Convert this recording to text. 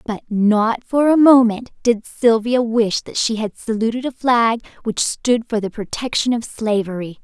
But not for a moment did Sylvia wish that she had saluted a flag which stood for the protection of slavery.